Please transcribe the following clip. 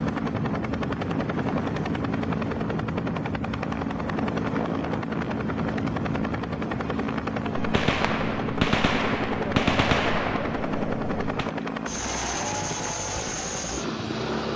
(no speech)